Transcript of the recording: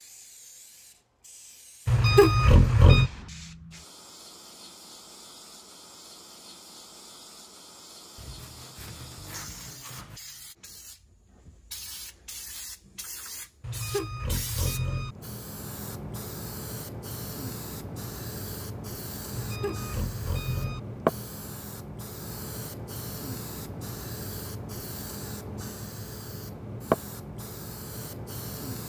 (no speech)